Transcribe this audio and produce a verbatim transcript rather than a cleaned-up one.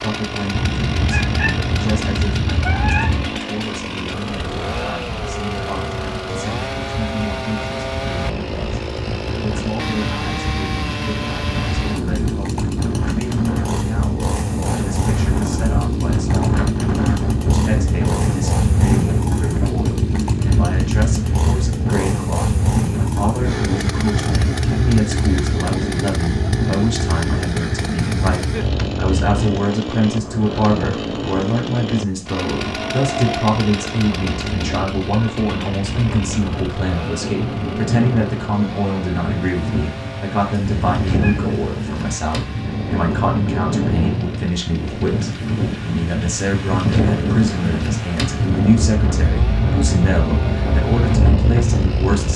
water plant contributes, just as if told us in the earlier single part and said that it can be more dangerous to do it. With small little eyes, big eyes, and red color, maybe more coming out. This picture is set off by a small company, which exhaled this big liquid oil, and by a dress of coarse gray cloth. My father was a coachman who kept me at school till I was eleven, by which time I had learned to read and write. I was afterwards apprenticed to a barber, where I learnt my business thoroughly. Thus did Providence aid me to contrive a wonderful and almost inconceivable plan of escape. Pretending that the common oil did not agree with me, I got them to buy me Luca oil for my salary, and my cotton counterpane would finish me with whips, meaning that Messer Grande had a prisoner in his hands, and the new secretary, Lucinello, had ordered to be placed in the worst